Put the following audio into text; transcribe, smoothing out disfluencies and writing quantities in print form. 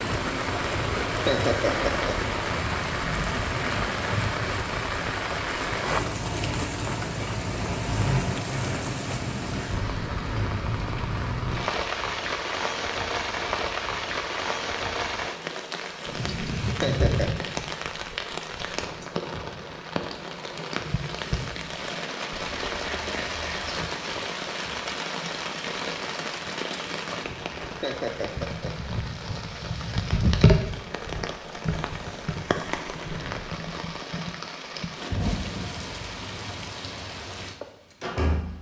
(no speech)